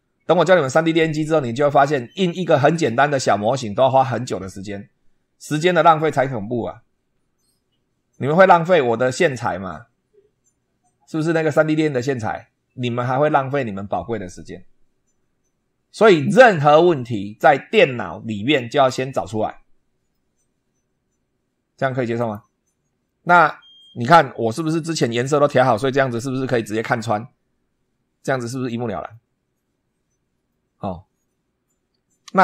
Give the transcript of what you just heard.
等我教你们 3D 列印机之后，你就会发现印一个很简单的小模型都要花很久的时间，时间的浪费才恐怖啊！你们会浪费我的线材吗？是不是那个 3D 列印的线材？你们还会浪费你们宝贵的时间。所以任何问题在电脑里面就要先找出来，这样可以接受吗？那你看我是不是之前颜色都调好，所以这样子是不是可以直接看穿？这样子是不是一目了然？